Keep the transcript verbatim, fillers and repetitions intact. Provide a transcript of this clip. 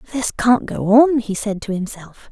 "This can't go on," he said to himself.